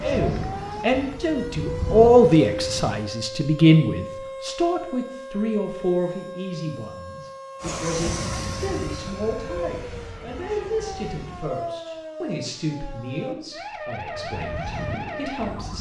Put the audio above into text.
And don't do all the exercises to begin with. Start with 3 or 4 of the easy ones, because it's very small time, and I listed it first. When a student kneels, I explained, it helps